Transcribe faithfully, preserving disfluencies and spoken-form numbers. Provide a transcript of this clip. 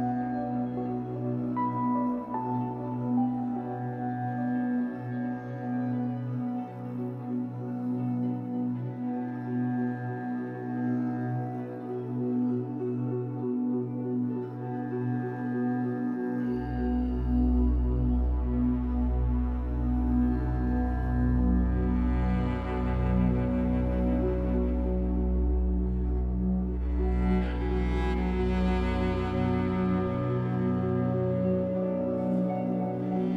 (no speech)